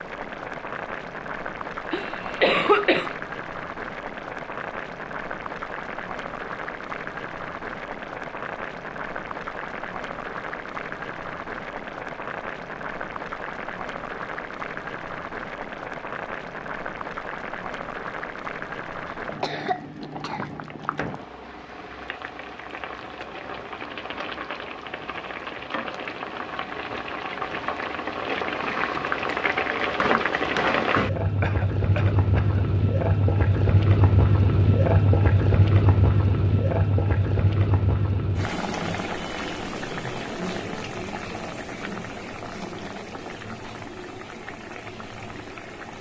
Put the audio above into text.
(no speech)